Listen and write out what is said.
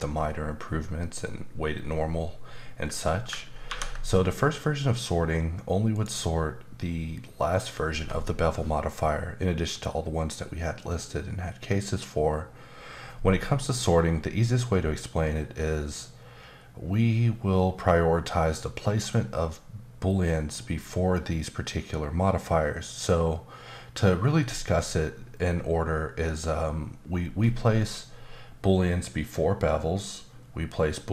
the minor improvements and weighted normal and such. So the first version of sorting only would sort the last version of the bevel modifier, in addition to all the ones that we had listed and had cases for. When it comes to sorting, the easiest way to explain it is we will prioritize the placement of booleans before these particular modifiers. So to really discuss it in order is we place booleans before bevels, we place